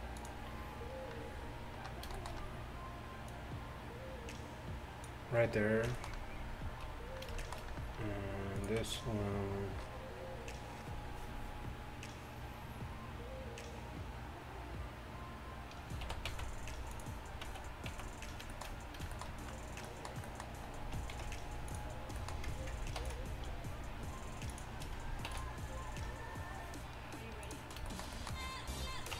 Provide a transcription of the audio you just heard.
Right there. And this one.